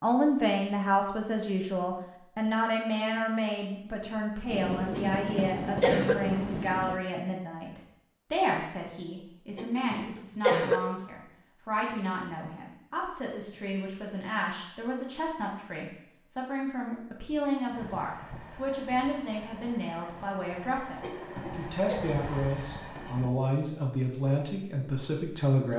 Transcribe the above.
All in vain, the house was as usual, and not a man or maid but turned pale at the idea of entering the gallery at midnight. "There," said he, "is a man who does not belong here, for I do not know him." Opposite this tree, which was an ash, there was a chestnut tree, suffering from a peeling of the bark, to which a band of zinc had been nailed by way of dressing. To test the apparatus on the lines of the Atlantic and Pacific Telegraph